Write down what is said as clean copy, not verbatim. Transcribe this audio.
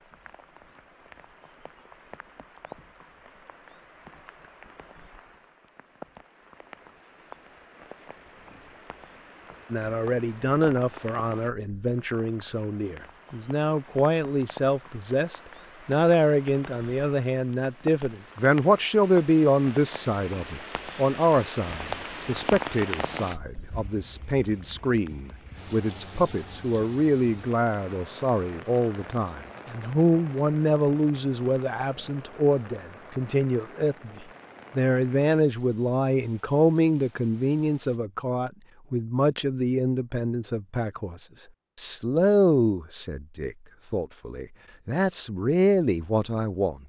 Not already done enough for honor in venturing so near. He's now quietly self-possessed, not arrogant, on the other hand, not diffident. Then what shall there be on this side of it, on our side, the spectator's side of this painted screen, with its puppets who are really glad or sorry all the time, and whom one never loses whether absent or dead, continued Ethne. Their advantage would lie in combing the convenience of a cart with much of the independence of pack horses. "Slow," said Dick, thoughtfully. "That's really what I want.